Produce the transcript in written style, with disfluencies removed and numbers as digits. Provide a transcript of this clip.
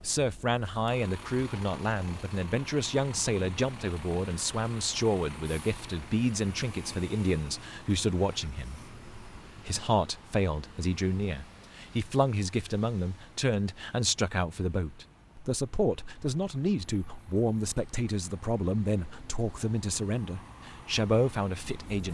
Surf ran high and the crew could not land, but an adventurous young sailor jumped overboard and swam shoreward with a gift of beads and trinkets for the Indians who stood watching him. His heart failed as he drew near. He flung his gift among them, turned, and struck out for the boat. The support does not need to warm the spectators of the problem, then talk them into surrender. Chabot found a fit agent